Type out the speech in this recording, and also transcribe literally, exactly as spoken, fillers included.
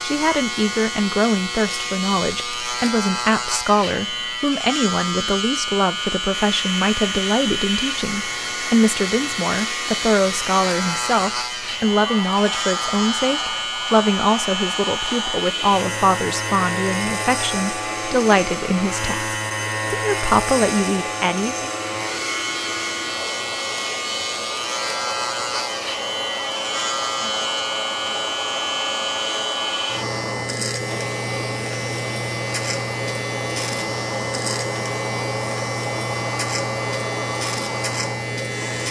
She had an eager and growing thirst for knowledge, and was an apt scholar, whom anyone with the least love for the profession might have delighted in teaching, and Mister Dinsmore, a thorough scholar himself, and loving knowledge for its own sake, loving also his little pupil with all a father's fond yearning affection, delighted in his task. "Did your papa let you read anything?"